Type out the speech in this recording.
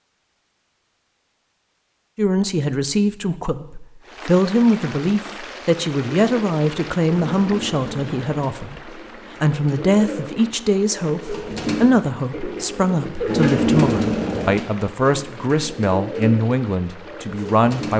Assurance he had received from Quilp filled him with the belief that she would yet arrive to claim the humble shelter he had offered, and from the death of each day's hope, another hope sprung up to live tomorrow. Of the first grist mill in New England to be run by